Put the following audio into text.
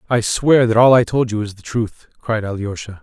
I swear that all I told you is the truth, cried Alyosha.